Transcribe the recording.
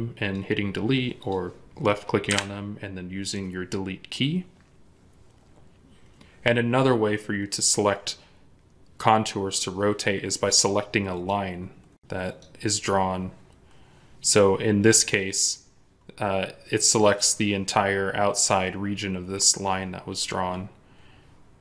and hitting delete, or left clicking on them and then using your delete key. And another way for you to select contours to rotate is by selecting a line that is drawn. So in this case, it selects the entire outside region of this line that was drawn.